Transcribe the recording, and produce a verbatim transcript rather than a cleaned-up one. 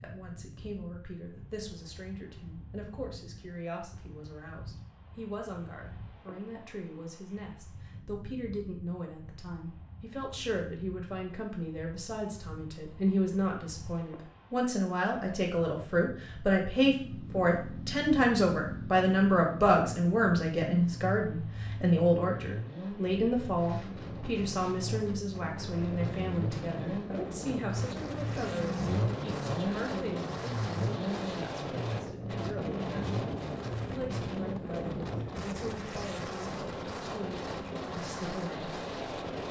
At once it came over Peter that this was a stranger to him, and of course his curiosity was aroused. He was on guard, for in that tree was his nest, though Peter didn't know it at the time. He felt sure that he would find company there besides Tommy Tit, and he was not disappointed. Once in a while I take a little fruit, but I pay for it ten times over by the number of bugs and worms I get in his garden and the old orchard. Late in the fall, Peter saw Mister and Missus Waxwing and their family together. I don't see how such a little fellow as you can eat such hard things. That's what interested Peter a little bit. He likes to run about, and so he followed Tommy Tit to an orchard and sniff around.